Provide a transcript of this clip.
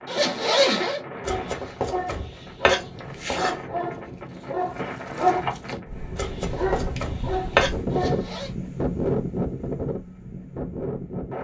(no speech)